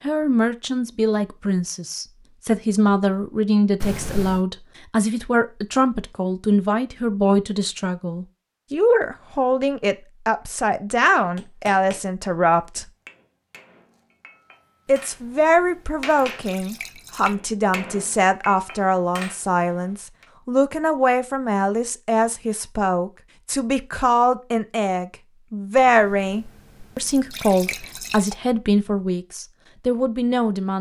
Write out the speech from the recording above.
"Her merchants be like princes," said his mother, reading the text aloud, as if it were a trumpet call to invite her boy to the struggle. "You're holding it upside down," Alice interrupted. "It's very provoking," Humpty Dumpty said after a long silence, looking away from Alice as he spoke, "to be called an egg. Very." Everything cold, as it had been for weeks. There would be no demand